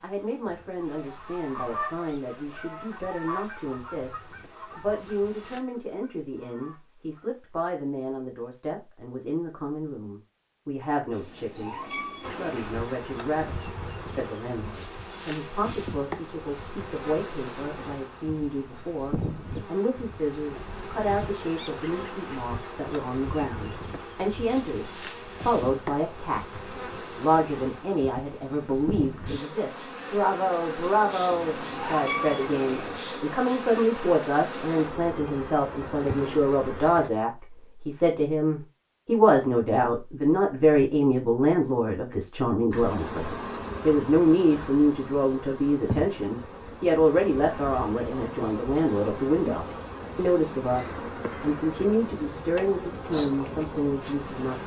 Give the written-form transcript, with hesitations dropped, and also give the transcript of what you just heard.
I had made my friend understand by a sign that he should do better not to insist, but being determined to enter the inn, he slipped by the man on the doorstep and was in the common room. "We have no chicken, not even a wretched rabbit," said the landlord. From his pocketbook he took a piece of white paper, as I had seen him do before, and with his scissors cut out the shape of the mesquite moths that were on the ground. And she entered, followed by a cat, larger than any I had ever believed could exist. "Bravo, bravo!" cried Fred again, and coming suddenly towards us, and planting himself in front of Monsieur Robert Darzac, he said to him, he was, no doubt, the not very amiable landlord of this charming dwelling place. There was no need for me to draw Rouletabille's attention. He had already left our omelette and had joined the landlord at the window. He noticed of us, and continued to be stirring with his cane something which we could not